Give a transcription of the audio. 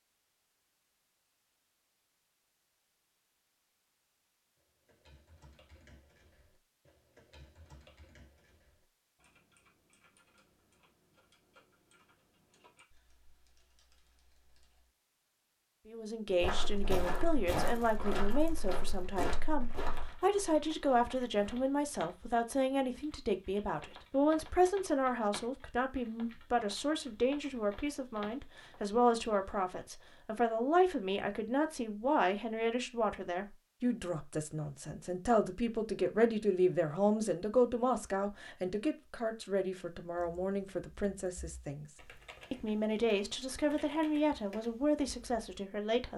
He was engaged in a game of billiards, and likely to remain so for some time to come. I decided to go after the gentleman myself, without saying anything to Digby about it. But one's presence in our household could not be but a source of danger to our peace of mind, as well as to our profits, and for the life of me I could not see why Henrietta should want her there. You drop this nonsense, and tell the people to get ready to leave their homes, and to go to Moscow, and to get carts ready for tomorrow morning for the princess's things. It took me many days to discover that Henrietta was a worthy successor to her late husband.